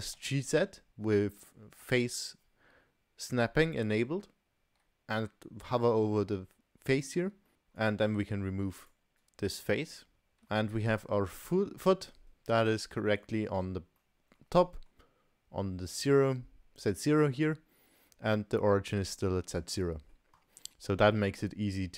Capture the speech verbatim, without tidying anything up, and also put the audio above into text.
G Z with face snapping enabled, and hover over the face here, and then we can remove this face, and we have our foot, foot that is correctly on the top, on the zero, set zero here, and the origin is still at set zero. So that makes it easy